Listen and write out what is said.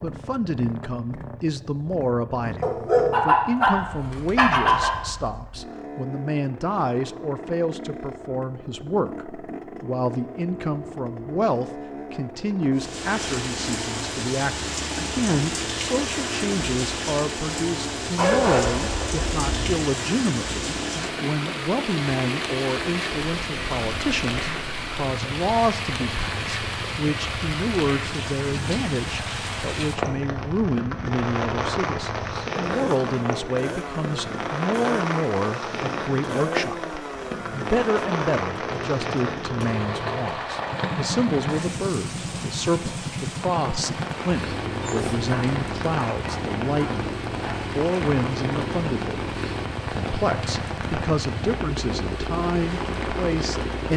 But funded income is the more abiding, for income from wages stops when the man dies or fails to perform his work, while the income from wealth continues after he ceases to be active. Again, social changes are produced immorally, if not illegitimately, when wealthy men or influential politicians cause laws to be passed which inure to their advantage, but which may ruin many other citizens. The world in this way becomes more and more a great workshop, better and better adjusted to man's wants. The symbols were the bird, the serpent, the cross, the flint, representing the clouds, the lightning, the four winds, and the thunderbolt. Complex because of differences in time, place, and